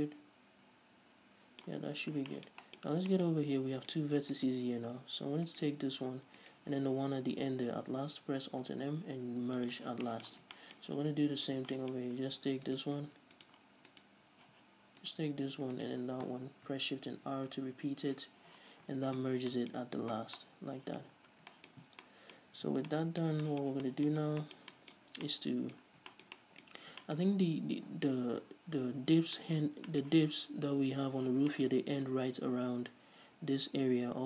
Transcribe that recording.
Yeah, that should be good. Now let's get over here. We have two vertices here now. So I'm going to take this one and then the one at the end there. At last, press Alt and M and merge at last. So I'm going to do the same thing over here. Just take this one. Just take this one and then that one. Press Shift and R to repeat it. And that merges it at the last, like that. So with that done, what we're going to do now is to, I think the dips that we have on the roof here, they end right around this area.